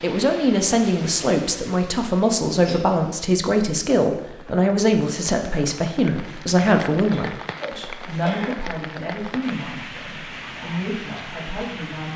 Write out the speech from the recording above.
It was only in ascending the slopes that my tougher muscles overbalanced his greater skill, and I was able to set the pace for him, as I had for Wilmer. But none of the party had ever been in Hampshire, and the Lieutenant had hardly been